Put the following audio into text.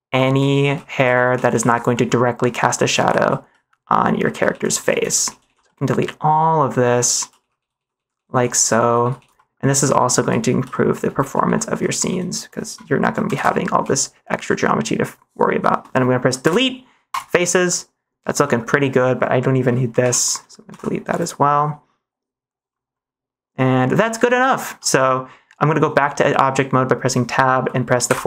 any hair that is not going to directly cast a shadow on your character's face. So we can delete all of this like so. And this is also going to improve the performance of your scenes because you're not going to be having all this extra geometry to worry about. And I'm going to press delete faces. That's looking pretty good, but I don't even need this. So I'm going to delete that as well. And that's good enough. So I'm going to go back to object mode by pressing tab and press the